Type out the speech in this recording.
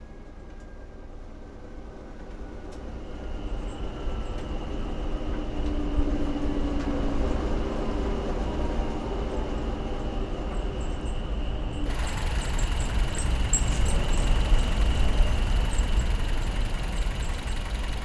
(no speech)